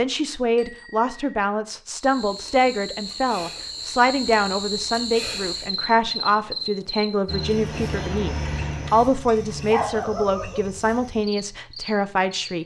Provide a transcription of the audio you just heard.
Then she swayed, lost her balance, stumbled, staggered, and fell, sliding down over the sun-baked roof and crashing off it through the tangle of Virginia creeper beneath, all before the dismayed circle below could give a simultaneous, terrified shriek.